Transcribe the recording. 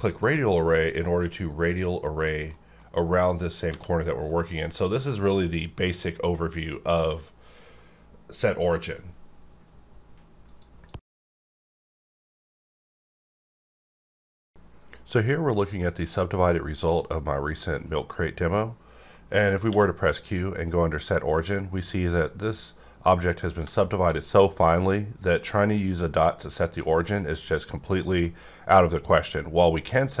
click radial array in order to radial array around this same corner that we're working in. So this is really the basic overview of set origin. So here we're looking at the subdivided result of my recent milk crate demo. And if we were to press Q and go under set origin, we see that this object has been subdivided so finely that trying to use a dot to set the origin is just completely out of the question. While we can set